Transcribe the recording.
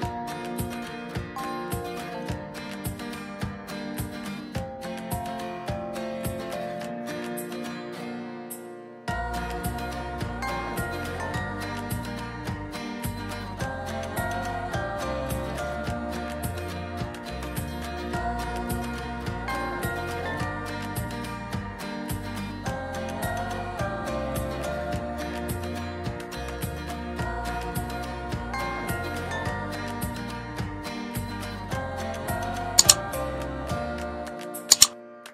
(no speech)